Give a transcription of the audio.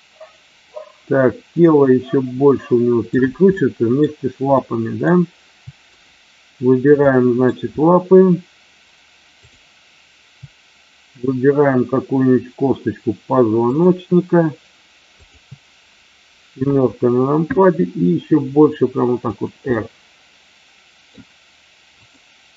Так, тело еще больше у него перекручивается вместе с лапами, да? Выбираем, значит, лапы. Выбираем какую-нибудь косточку позвоночника. Семерка на лампаде и еще больше прямо так вот R.